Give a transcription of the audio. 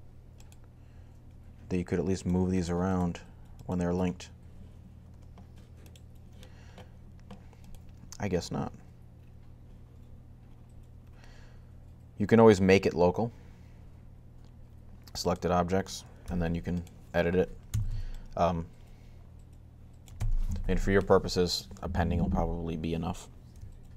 that you could at least move these around when they're linked. I guess not. You can always make it local. Selected objects, and then you can edit it. And for your purposes, appending will probably be enough.